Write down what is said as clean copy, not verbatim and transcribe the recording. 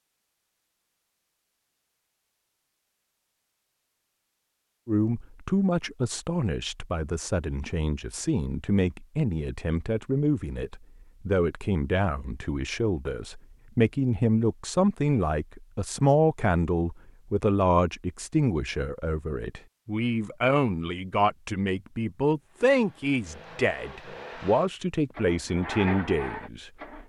Room too much astonished by the sudden change of scene to make any attempt at removing it, though it came down to his shoulders, making him look something like a small candle with a large extinguisher over it. "We've only got to make people think he's dead," was to take place in 10 days.